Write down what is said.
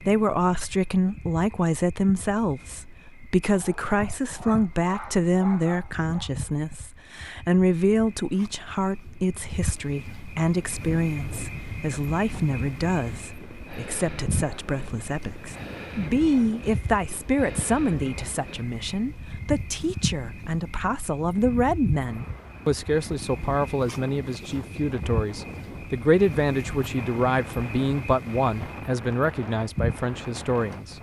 They were awe-stricken likewise at themselves, because the crisis flung back to them their consciousness and revealed to each heart its history and experience, as life never does, except at such breathless epochs. Be, if thy spirit summon thee to such a mission, the teacher and apostle of the red men. Was scarcely so powerful as many of his chief feudatories. The great advantage which he derived from being but one has been recognized by French historians.